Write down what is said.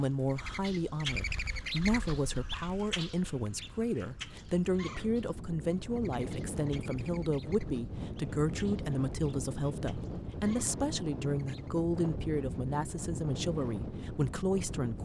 and more highly honored, never was her power and influence greater than during the period of conventual life extending from Hilda of Whitby to Gertrude and the Matildas of Helfta, and especially during that golden period of monasticism and chivalry when cloister and